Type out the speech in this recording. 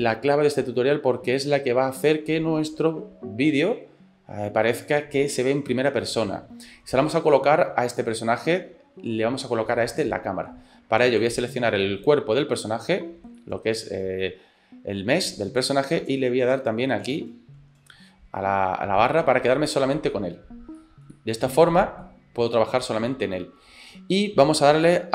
la clave de este tutorial porque es la que va a hacer que nuestro vídeo parezca que se ve en primera persona. Si vamos a colocar a este personaje, le vamos a colocar a este la cámara. Para ello voy a seleccionar el cuerpo del personaje, lo que es el mesh del personaje, y le voy a dar también aquí a la barra para quedarme solamente con él. De esta forma puedo trabajar solamente en él. Y vamos a darle